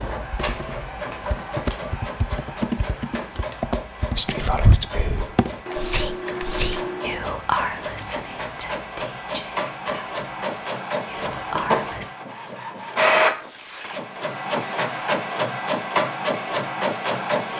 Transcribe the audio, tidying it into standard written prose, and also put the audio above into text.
Street Fighter was the food. See, you are listening to DJ. You are listening.